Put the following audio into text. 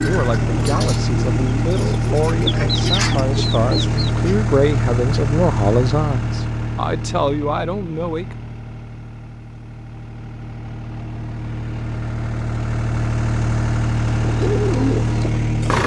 They were like the galaxies of little Orient and sapphire stars in the clear gray heavens of Norhala's eyes. I tell you, I don't know it.